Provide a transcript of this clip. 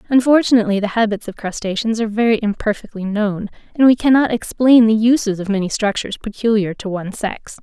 Unfortunately, the habits of crustaceans are very imperfectly known, and we cannot explain the uses of many structures peculiar to one sex.